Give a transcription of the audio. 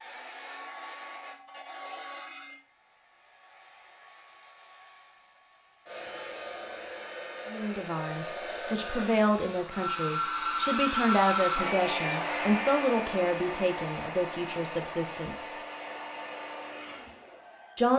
Divine, which prevailed in their country, should be turned out of their possessions, and so little care be taken of their future subsistence. John